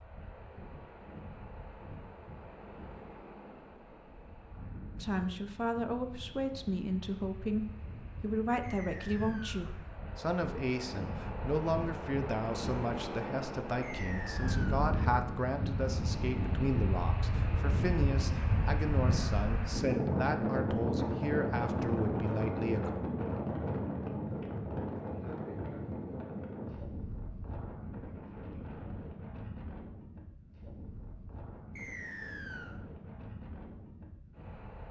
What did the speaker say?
Times your father overpersuades me into hoping he will write directly, won't you? Son of Asenf, no longer fear thou so much the hest of thy king, since God hath granted us escape between the rocks. For Phineus, Agenor's son, said that our toils hereafter would be lightly accommodated.